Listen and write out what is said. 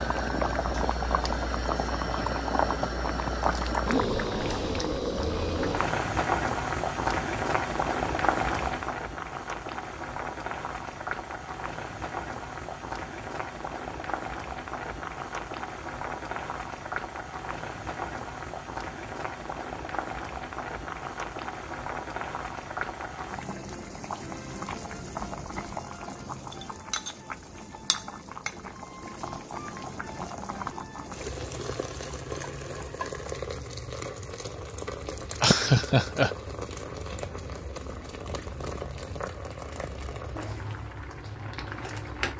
(no speech)